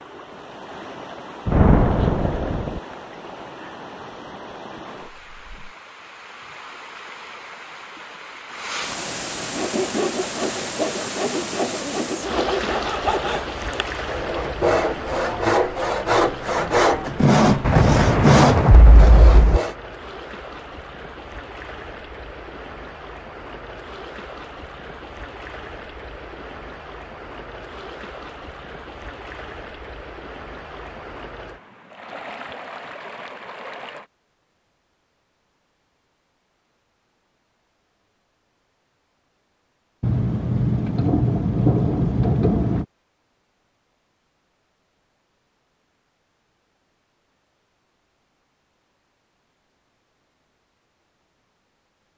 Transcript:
(no speech)